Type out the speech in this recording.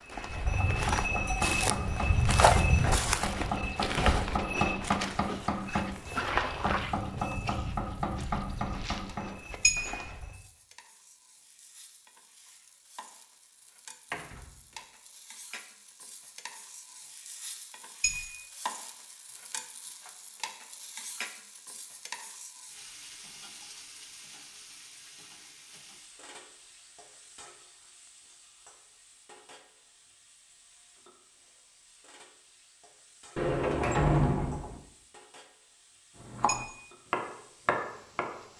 (no speech)